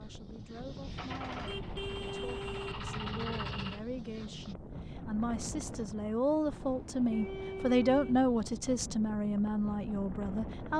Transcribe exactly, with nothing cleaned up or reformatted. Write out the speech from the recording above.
So we drove off now, talking of the law and irrigation, and my sisters lay all the fault to me, for they don't know what it is to marry a man like your brother. How